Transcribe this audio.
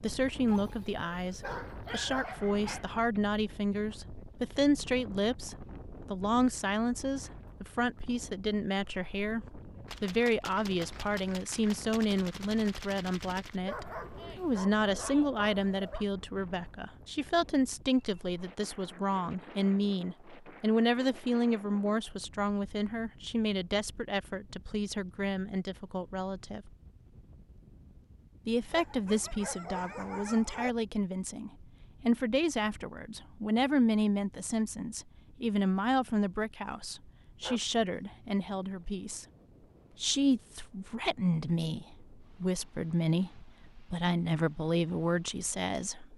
The searching look of the eyes, the sharp voice, the hard knotty fingers, the thin straight lips, the long silences, the front piece that didn't match her hair, the very obvious parting that seemed sewn in with linen thread on black net. There was not a single item that appealed to Rebecca. She felt instinctively that this was wrong and mean, and whenever the feeling of remorse was strong within her, she made a desperate effort to please her grim and difficult relative. The effect of this piece of doggerel was entirely convincing, and for days afterwards, whenever Minnie meant the Simpsons, even a mile from the brick house, she shuddered and held her peace. "She threatened me," whispered Minnie, "but I never believe a word she says.